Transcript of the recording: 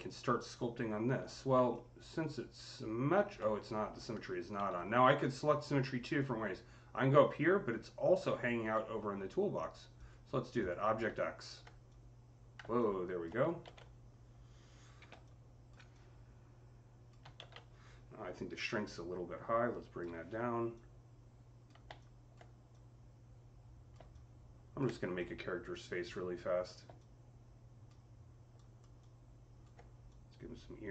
can start sculpting on this. Well, since it's symmetric, oh, it's not, the symmetry is not on. Now I could select symmetry 2 different ways. I can go up here, but it's also hanging out over in the toolbox. So let's do that, Object X. Whoa, there we go. I think the shrink's a little bit high. Let's bring that down. I'm just going to make a character's face really fast. Let's give him some ears.